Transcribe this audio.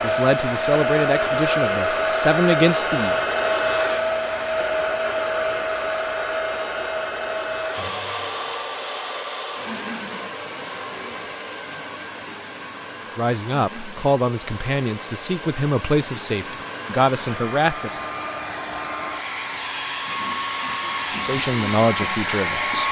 This led to the celebrated expedition of the 7 Against Thebes. Rising up, called on his companions to seek with him a place of safety. The goddess in her wrath satiating the knowledge of future events.